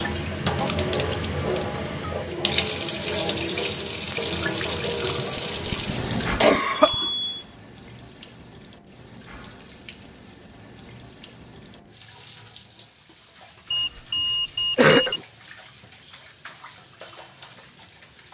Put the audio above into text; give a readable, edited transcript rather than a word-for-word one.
(no speech)